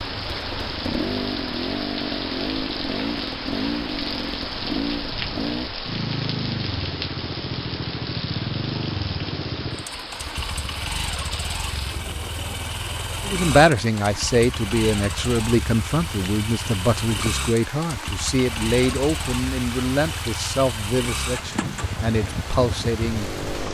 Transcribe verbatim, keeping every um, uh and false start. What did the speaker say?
It was embarrassing, I say, to be inexorably confronted with Mister Butteridge's great heart, to see it laid open in relentless self-vivisection, and its pulsating